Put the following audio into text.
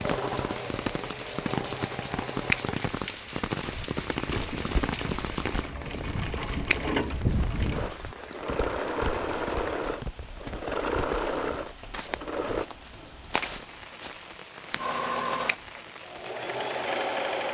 (no speech)